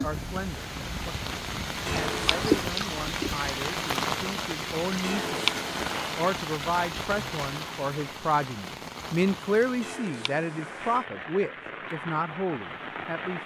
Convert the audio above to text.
are slender, and everyone wants either to increase his own nutrients or to provide fresh ones for his progeny. Men clearly see that it is profit which, if not wholly, at least